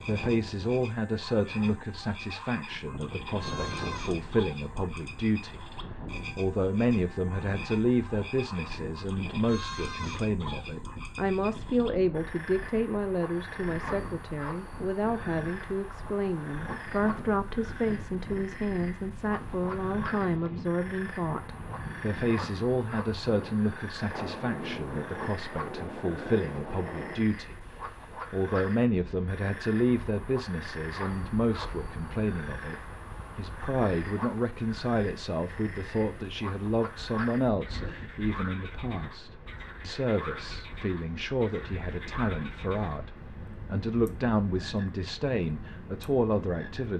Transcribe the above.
Their faces all had a certain look of satisfaction at the prospect of fulfilling a public duty, although many of them had had to leave their businesses and most were complaining of it. I must feel able to dictate my letters to my secretary without having to explain them. Garth dropped his face into his hands and sat for a long time absorbed in thought. Their faces all had a certain look of satisfaction at the prospect of fulfilling a public duty, although many of them had had to leave their businesses and most were complaining of it. His pride would not reconcile itself with the thought that she had loved someone else, even in the past. Service, feeling sure that he had a talent for art, and had looked down with some disdain at all other activities.